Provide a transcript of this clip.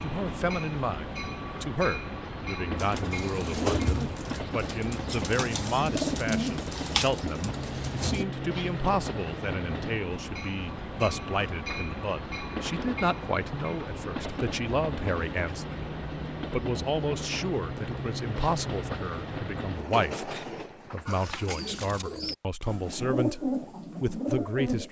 To her feminine mind, to her, living not in the world of London, but in the very modest fashion of Cheltenham, it seemed to be impossible that an entail should be thus blighted in the bud. She did not quite know at first that she loved Harry Annesley, but was almost sure that it was impossible for her to become the wife of Mountjoy Scarborough, most humble servant, with the greatest